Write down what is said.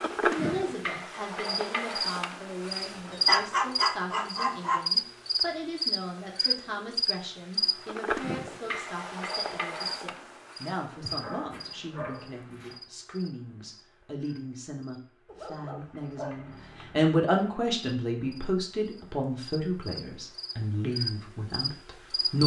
Elizabeth had been given the palm for her wearing the first silk stockings in England, but it is known that Sir Thomas Gresham gave a pair of silk stockings to Edward VI. Now, for some months, she had been connected with Screenings, a leading cinema fan magazine, and would unquestionably be posted upon photoplayers and live without it.